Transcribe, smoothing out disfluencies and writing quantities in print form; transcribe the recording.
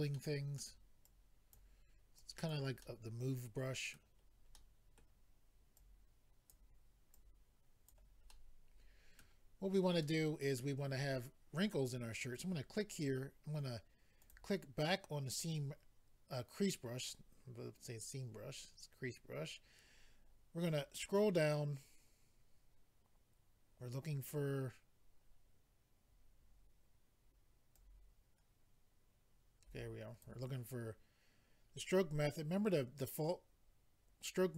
things. It's kind of like the move brush. What we want to do is we want to have wrinkles in our shirt. So I'm going to click here. I'm going to click back on the seam crease brush. Let's say seam brush. It's crease brush. We're going to scroll down. We're looking for, there we are. We're looking for the stroke method. Remember the default stroke